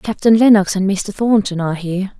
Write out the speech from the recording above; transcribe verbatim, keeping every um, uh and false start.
Captain Lennox and Mister Thornton are here.